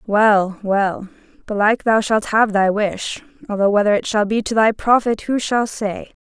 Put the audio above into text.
Well, well, belike thou shalt have thy wish, although whether it shall be to thy profit who shall say?